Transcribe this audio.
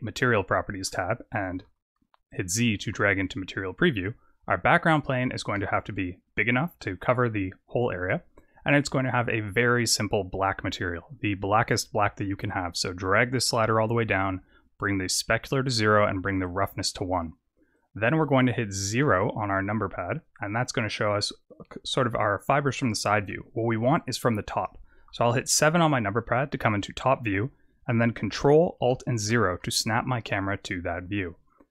Material Properties tab and hit Z to drag into Material Preview, our background plane is going to have to be big enough to cover the whole area, and it's going to have a very simple black material, the blackest black that you can have. So drag this slider all the way down, bring the specular to 0, and bring the roughness to 1. Then we're going to hit 0 on our number pad, and that's going to show us sort of our fibers from the side view. What we want is from the top. So I'll hit 7 on my number pad to come into top view, and then Control, Alt, and 0 to snap my camera to that view.